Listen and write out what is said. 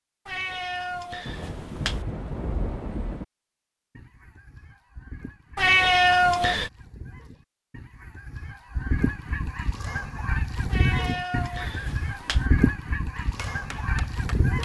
(no speech)